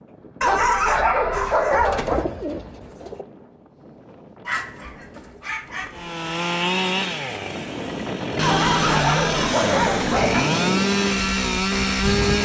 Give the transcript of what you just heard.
(no speech)